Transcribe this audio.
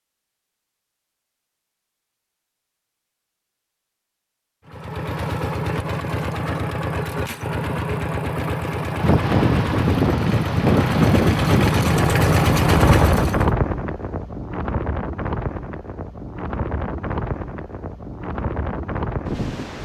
(no speech)